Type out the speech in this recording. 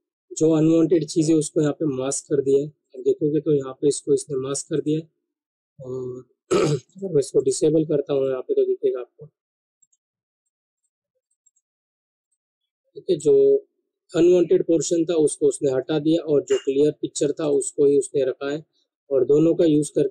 जो अनवांटेड चीज़ है उसको यहाँ पे मास्क कर दिया। अब देखोगे तो यहाँ पे इसको इसने मास्क कर दिया। और अगर मैं इसको डिसेबल करता हूँ यहाँ पे तो दिखेगा आपको, ठीक है। जो अनवांटेड पोर्शन था उसको उसने हटा दिया और जो क्लियर पिक्चर था उसको ही उसने रखा है। और दोनों का यूज़ करके